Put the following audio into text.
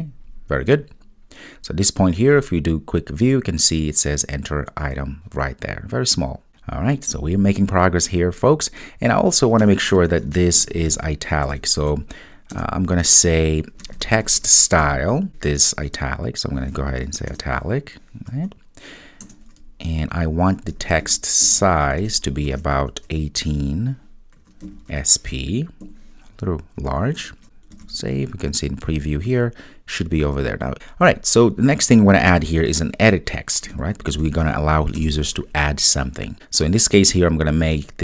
very good. So this point here, if you do quick view, you can see it says enter item right there, very small. All right, so we're making progress here, folks. And I also want to make sure that this is italic. So I'm going to say text style, this italic. So I'm going to go ahead and say italic. Right? And I want the text size to be about 18 SP, a little large. Save, you can see in preview here, should be over there now. All right, so the next thing we're going to add here is an edit text, right? Because we're going to allow users to add something. So in this case here, I'm going to make